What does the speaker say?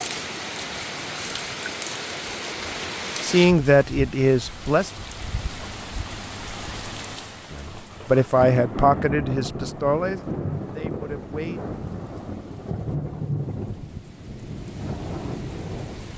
seeing that it is blessed. But if I had pocketed his pistoles, they would have weighed